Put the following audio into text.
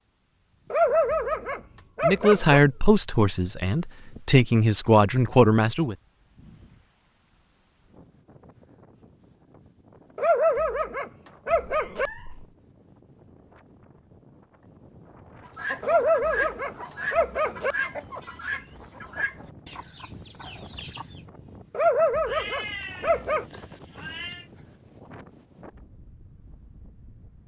Nicholas hired post horses and, taking his squadron quartermaster with